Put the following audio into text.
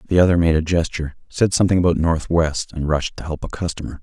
The other made a gesture, said something about northwest, and rushed to help a customer.